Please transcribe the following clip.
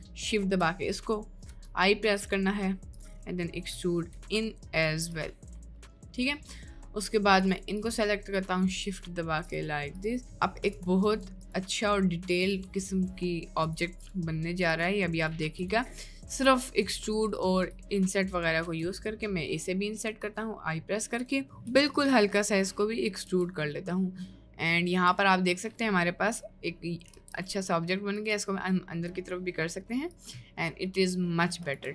Shift दबा के इसको आई प्रेस करना है and then extrude in as well, ठीक है। उसके बाद मैं इनको सेलेक्ट करता हूँ शिफ्ट दबा के लाइक दिस। अब एक बहुत अच्छा और डिटेल किस्म की ऑब्जेक्ट बनने जा रहा है, ये अभी आप देखिएगा। सिर्फ एक्सट्रूड और इंसर्ट वगैरह को यूज़ करके मैं इसे भी इंसर्ट करता हूँ आई प्रेस करके, बिल्कुल हल्का सा इसको भी एक्सट्रूड कर लेता हूँ। एंड यहाँ पर आप देख सकते हैं हमारे पास एक अच्छा सा ऑब्जेक्ट बन गया। इसको हम अंदर की तरफ भी कर सकते हैं and it is much better.